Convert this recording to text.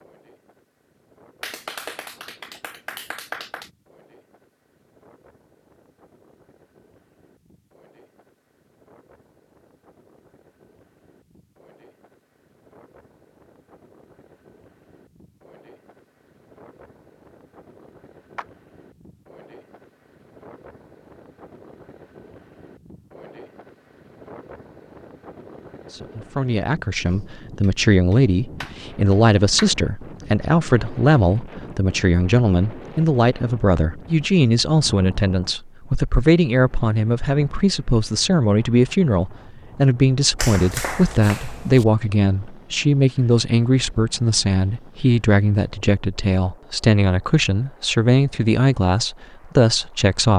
Sophronia Akersham, the mature young lady, in the light of a sister, and Alfred Lamel, the mature young gentleman, in the light of a brother. Eugene is also in attendance, with a pervading air upon him of having presupposed the ceremony to be a funeral, and of being disappointed. With that, they walk again, she making those angry spurts in the sand, he dragging that dejected tail. Standing on a cushion, surveying through the eyeglass, thus checks off.